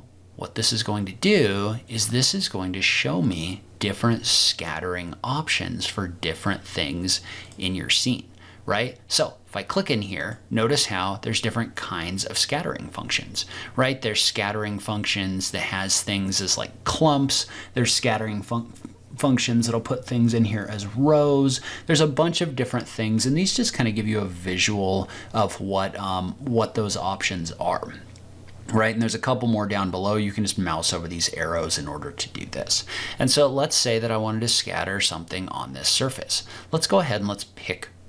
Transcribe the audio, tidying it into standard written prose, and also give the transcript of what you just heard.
What this is going to do is this is going to show me different scattering options for different things in your scene, right? So if I click in here, notice how there's different kinds of scattering functions, right? There's scattering functions that has things as like clumps. There's scattering functions that'll put things in here as rows. There's a bunch of different things, and these just kind of give you a visual of what those options are. Right, and there's a couple more down below. You can just mouse over these arrows in order to do this. And so let's say that I wanted to scatter something on this surface. Let's go ahead and let's pick